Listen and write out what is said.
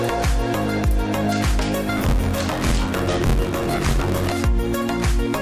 (no speech)